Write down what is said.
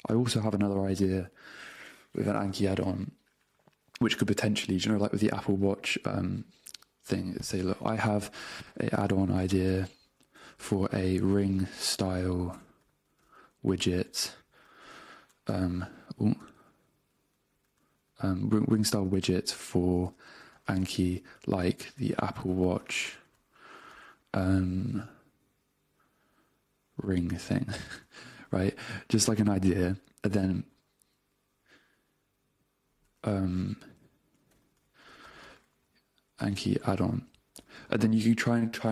I also have another idea with an Anki add-on, which could potentially, you know, like with the Apple Watch thing, say, look, I have an add-on idea for a ring style widget, ring style widget for Anki, like the Apple Watch ring thing, right? Just like an idea, and then Anki add-on, and then you can try and